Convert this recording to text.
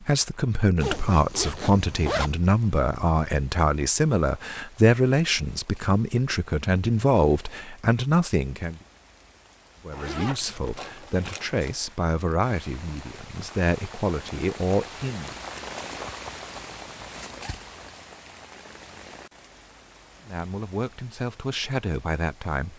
As the component parts of quantity and number are entirely similar, their relations become intricate and involved, and nothing can be well as useful than to trace, by a variety of mediums, their equality or Man will have worked himself to a shadow by that time.